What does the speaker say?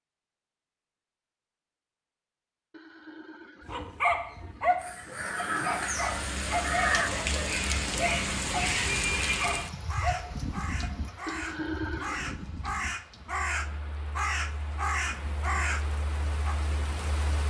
(no speech)